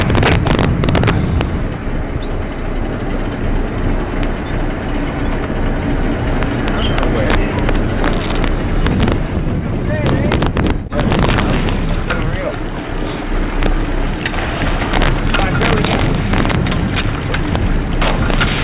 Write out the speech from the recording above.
(no speech)